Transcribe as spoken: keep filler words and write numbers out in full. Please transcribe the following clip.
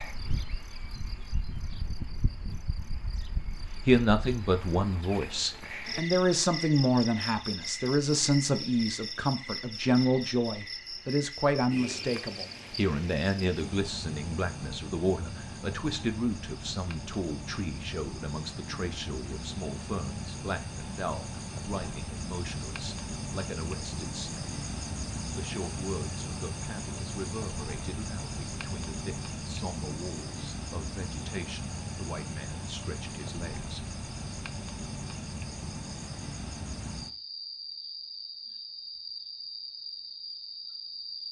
Hear nothing but one voice. And there is something more than happiness. There is a sense of ease, of comfort, of general joy that is quite unmistakable. Here and there, near the glistening blackness of the water, a twisted root of some tall tree showed amongst the tracery of small ferns, black and dull, writhing and motionless, like an arrested snake. The short words of the paddles reverberated loudly between the thick, somber walls of vegetation. The white man stretched his legs.